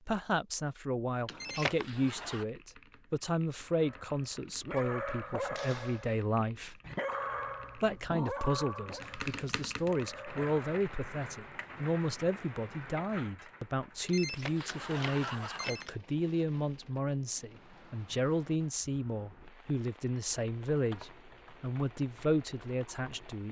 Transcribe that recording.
Perhaps after a while I'll get used to it, but I'm afraid concerts spoil people for everyday life. That kind of puzzled us because the stories were all very pathetic and almost everybody died. About two beautiful maidens called Cordelia Montmorency and Geraldine Seymour, who lived in the same village and were devotedly attached to each other.